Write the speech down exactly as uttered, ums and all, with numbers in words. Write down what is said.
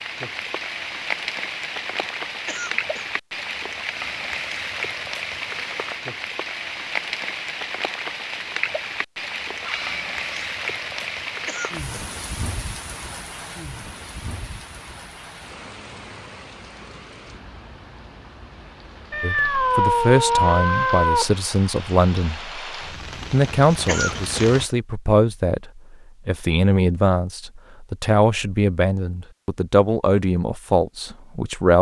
For the first time by the citizens of London. In the council it was seriously proposed that, if the enemy advanced, the tower should be abandoned, with the double odium of faults which roused